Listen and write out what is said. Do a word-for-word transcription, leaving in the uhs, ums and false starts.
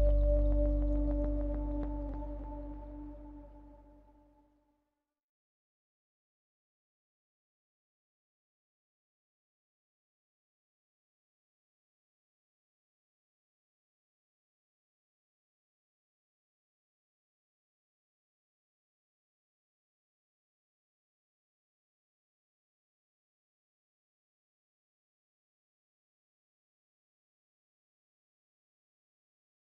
(no speech)